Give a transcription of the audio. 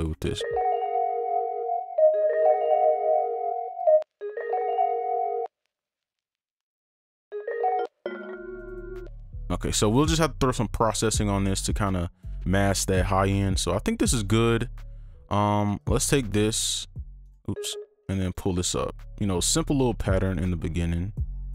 Lotus. Okay, so we'll just have to throw some processing on this to kind of mask that high end. So I think this is good. Let's take this, oops, and then pull this up. You know, simple little pattern in the beginning.